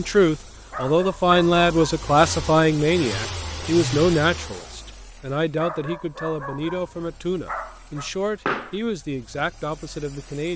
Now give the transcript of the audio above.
In truth, although the fine lad was a classifying maniac, he was no naturalist, and I doubt that he could tell a bonito from a tuna. In short, he was the exact opposite of the Canadian.